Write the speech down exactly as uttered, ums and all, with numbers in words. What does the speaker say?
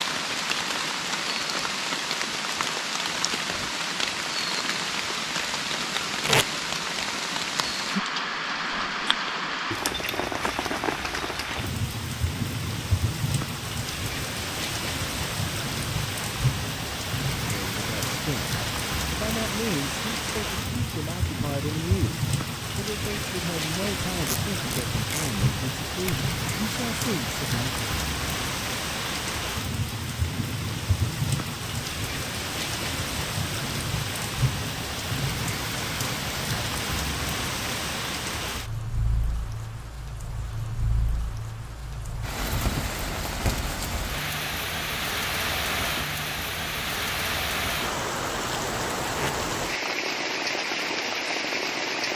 By that means, he's supposed to keep them occupied and amused, so that they should have no time to think of their confinement and seclusion. You shall see, said Michael.